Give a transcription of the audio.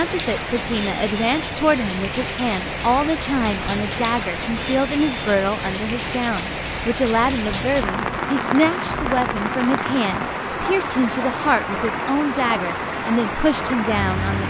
counterfeit Fatima advanced toward him with his hand all the time on a dagger concealed in his girdle under his gown, which Aladdin observing, he snatched the weapon from his hand, pierced him to the heart with his own dagger, and then pushed him down on the